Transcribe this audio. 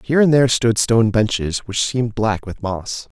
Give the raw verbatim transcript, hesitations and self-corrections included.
Here and there stood stone benches which seemed black with moss.